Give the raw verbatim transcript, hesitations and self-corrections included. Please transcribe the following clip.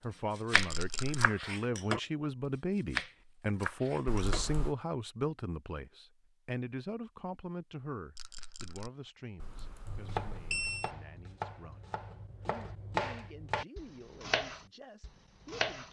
Her father and mother came here to live when she was but a baby, and before there was a single house built in the place. And it is out of compliment to her that one of the streams is named Nanny's Run. Big and genial, as you suggest, you can